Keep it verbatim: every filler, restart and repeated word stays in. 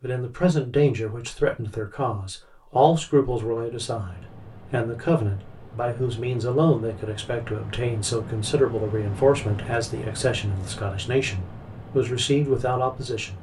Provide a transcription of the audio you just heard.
But in the present danger which threatened their cause, all scruples were laid aside, and the covenant, by whose means alone they could expect to obtain so considerable a reinforcement as the accession of the Scottish nation, was received without opposition.